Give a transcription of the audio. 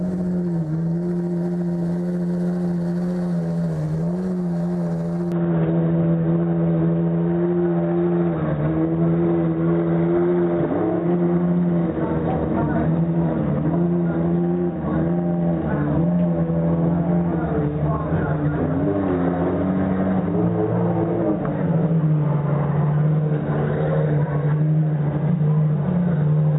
(no speech)